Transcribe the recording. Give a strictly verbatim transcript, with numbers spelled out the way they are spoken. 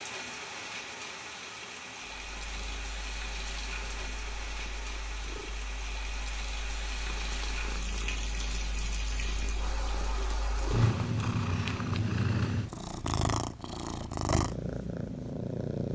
(no speech)